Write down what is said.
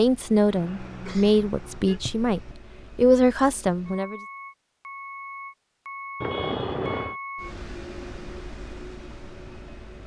Jane Snowdon made what speed she might. It was her custom whenever...